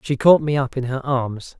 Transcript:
She caught me up in her arms